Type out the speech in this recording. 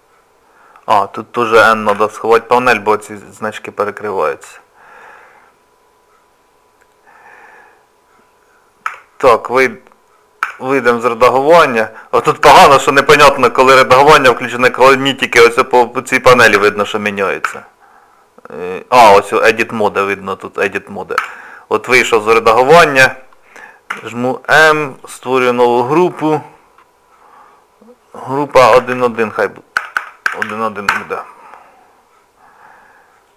А, тут тоже N треба сховати панель, бо ці значки перекриваються. Так, вийдемо з редагування. Ось тут погано, що непонятно, коли редагування включене, коли мітики, ось по цій панелі видно, що міняється. А, ось Edit Mode, видно тут Edit Mode. От вийшов з редагування. Жму M, створюю нову групу. Група 1.1, хай 1.1 буде.